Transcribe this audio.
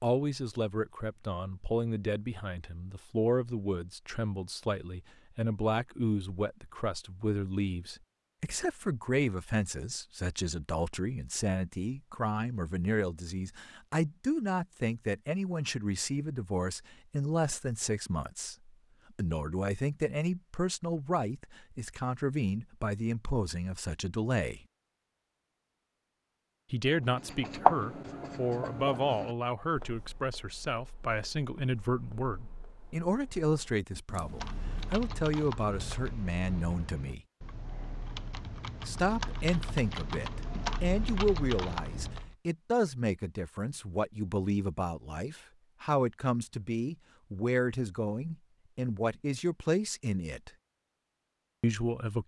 Always as Leverett crept on, pulling the dead behind him, the floor of the woods trembled slightly, and a black ooze wet the crust of withered leaves. Except for grave offenses, such as adultery, insanity, crime, or venereal disease, I do not think that anyone should receive a divorce in less than 6 months. Nor do I think that any personal right is contravened by the imposing of such a delay. He dared not speak to her, or, above all, allow her to express herself by a single inadvertent word. In order to illustrate this problem, I will tell you about a certain man known to me. Stop and think a bit, and you will realize it does make a difference what you believe about life, how it comes to be, where it is going, and what is your place in it. Usual evocation.